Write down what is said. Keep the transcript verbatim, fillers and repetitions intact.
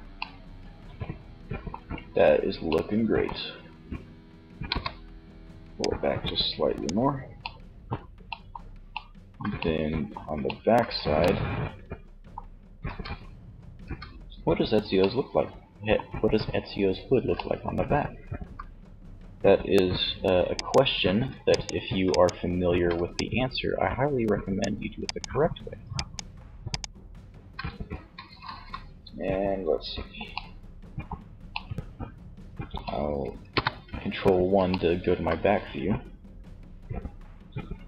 That is looking great. Pull it back just slightly more. Then on the back side, what does Ezio's look like? What does Ezio's hood look like on the back? That is uh, a question that, if you are familiar with the answer, I highly recommend you do it the correct way. And let's see. I'll control one to go to my back view.